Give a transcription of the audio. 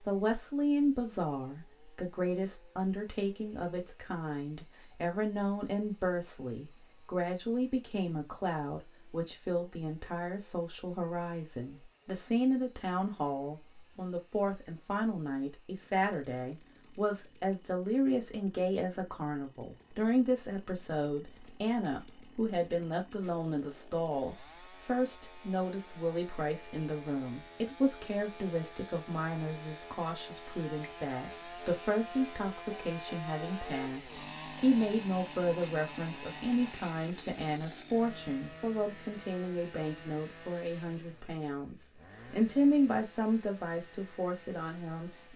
The Wesleyan Bazaar, the greatest undertaking of its kind ever known in Bursley, gradually became a cloud which filled the entire social horizon. The scene in the town hall on the fourth and final night, a Saturday, was as delirious and gay as a carnival. During this episode, Anna, who had been left alone in the stall, first noticed Willie Price in the room. It was characteristic of Meyers' cautious prudence that, the first intoxication having passed, he made no further reference of any kind to Anna's fortune, envelope containing a banknote for £100, intending by some device to force it on him